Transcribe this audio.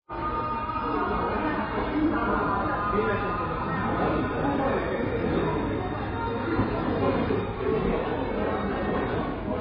(no speech)